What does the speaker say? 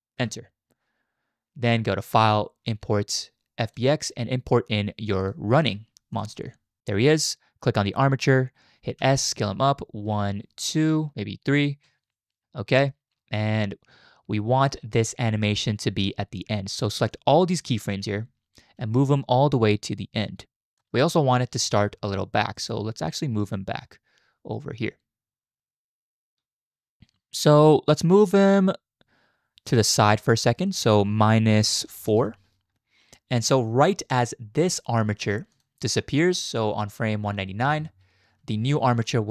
enter. Then go to File, Import FBX, and import in your running monster. There he is. Click on the armature, hit S, scale him up, 1, 2, maybe 3. Okay, and we want this animation to be at the end. So select all these keyframes here and move them all the way to the end. We also want it to start a little back, so let's actually move him back over here. So let's move him to the side for a second, so -4. And so right as this armature disappears, so on frame 199, the new armature